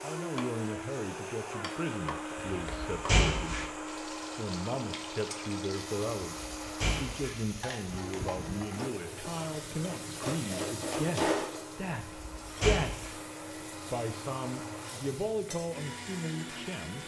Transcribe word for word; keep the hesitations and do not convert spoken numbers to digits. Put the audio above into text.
I know you're in a hurry to get to the prison, Liz said quickly. When Mama kept you there for hours, she's just been telling you about me and Louis. I cannot breathe again. Dad! Dad! By some diabolical and human chance,